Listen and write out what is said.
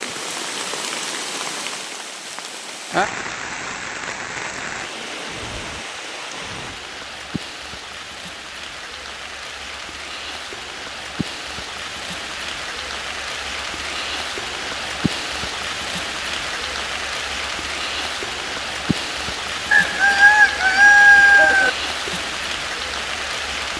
Hah?